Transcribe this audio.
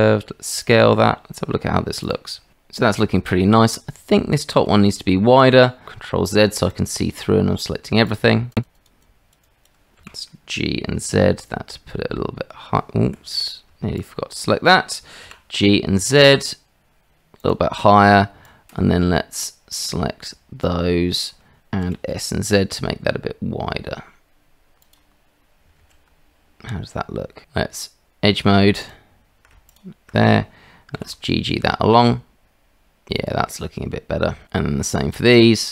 curved, scale that. Let's have a look at how this looks. So that's looking pretty nice. I think this top one needs to be wider. Control Z so I can see through, and I'm selecting everything. It's G and Z, that to put it a little bit high. Oops, nearly forgot to select that. G and Z, a little bit higher, and then let's select those and S and Z to make that a bit wider. How does that look? Let's edge mode there. Let's GG that along. Yeah, that's looking a bit better. And then the same for these.